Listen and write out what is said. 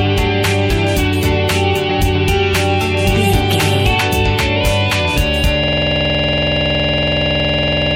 (no speech)